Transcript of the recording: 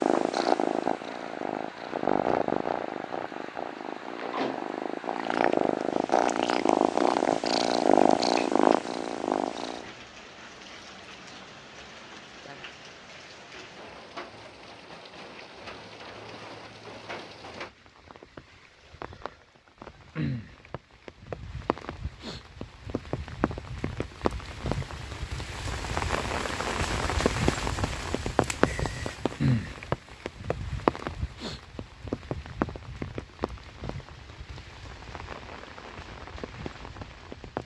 (no speech)